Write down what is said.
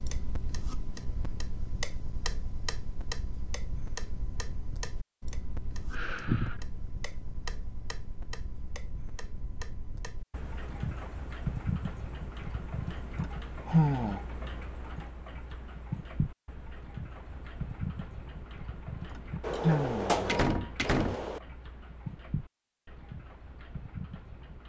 (no speech)